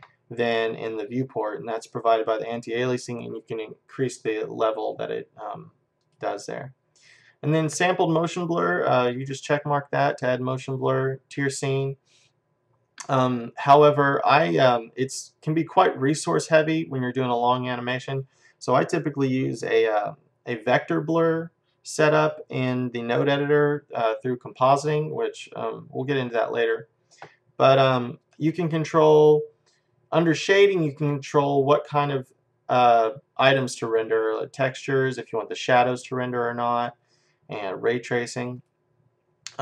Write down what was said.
than in the viewport, and that's provided by the anti-aliasing, and you can increase the level that it does there. And then sampled motion blur, you just check mark that to add motion blur to your scene. However, it can be quite resource heavy when you're doing a long animation, so I typically use a vector blur setup in the node editor through compositing, which we'll get into that later. But you can control, under shading, you can control what kind of items to render, like textures, if you want the shadows to render or not, and ray tracing.